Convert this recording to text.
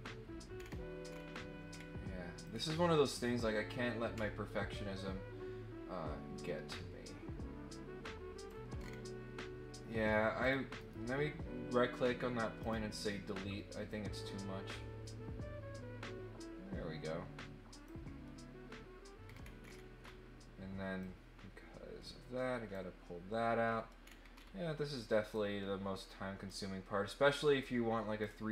Yeah, this is one of those things, like, I can't let my perfectionism get to me. Yeah, let me right click on that point and say delete. I think it's too much. There we go. And then because of that, I gotta pull that out. Yeah, this is definitely the most time-consuming part, especially if you want like a